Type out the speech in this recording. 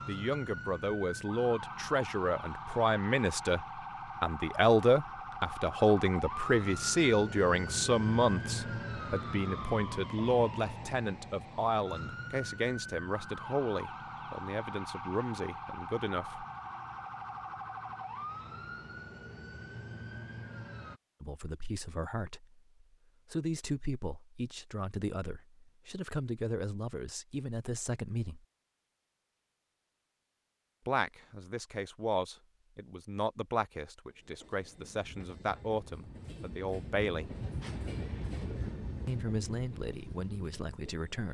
The younger brother was Lord Treasurer and Prime Minister, and the elder, after holding the Privy Seal during some months, had been appointed Lord Lieutenant of Ireland. The case against him rested wholly on the evidence of Rumsey and Goodenough. For the peace of her heart. So these two people, each drawn to the other, should have come together as lovers even at this second meeting. Black as this case was, it was not the blackest which disgraced the sessions of that autumn at the Old Bailey. From his landlady when he was likely to return.